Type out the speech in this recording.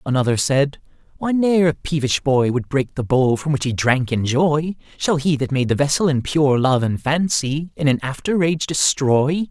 Another said, "Why, ne'er a peevish boy would break the bowl from which he drank in joy. Shall he that made the vessel in pure love and fancy in an after rage destroy?